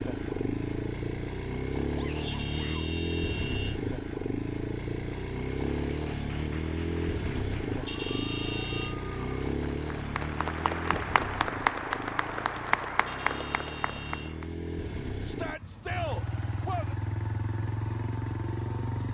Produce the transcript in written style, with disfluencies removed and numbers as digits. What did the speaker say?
(no speech)